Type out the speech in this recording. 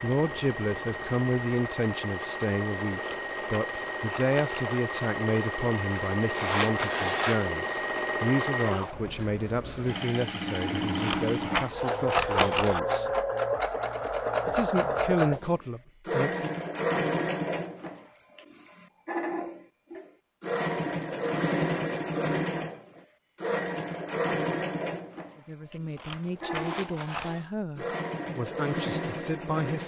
Lord Giblet had come with the intention of staying a week, but the day after the attack made upon him by Mrs. Montacute Jones, news arrived which made it absolutely necessary that he should go to Castle Gosling at once. It isn't Killancodlem, it's... Everything made by nature was adorned by her. Was anxious to sit by his